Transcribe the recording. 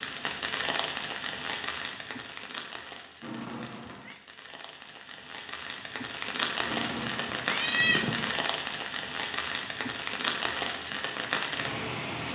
(no speech)